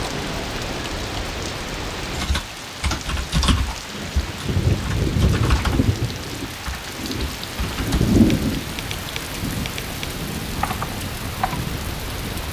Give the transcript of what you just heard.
(no speech)